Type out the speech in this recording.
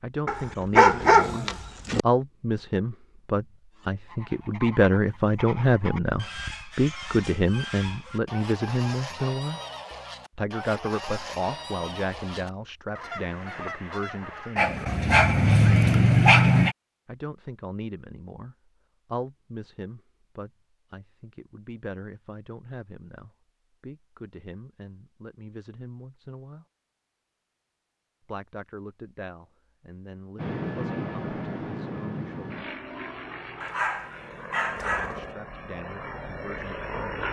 I don't think I'll need it anymore. I'll miss him, but I think it would be better if I don't have him now. Be good to him, and let me visit him once in a while. Tiger got the request off while Jack and Dal strapped down for the conversion to canine. I don't think I'll need him anymore. I'll miss him, but I think it would be better if I don't have him now. Be good to him, and let me visit him once in a while. Black Doctor looked at Dal, and then lifted Fuzzy up to his own shoulder. Strapped down for the conversion to canine.